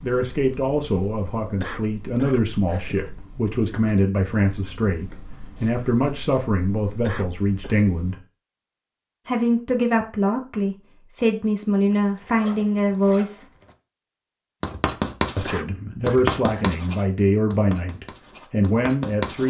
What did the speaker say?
There escaped also of Hawkins's fleet another small ship, which was commanded by Francis Drake, and after much suffering both vessels reached England. "Having to give up Lockleigh," said Miss Molyneux, finding her voice. Never slackening by day or by night, and when, at 3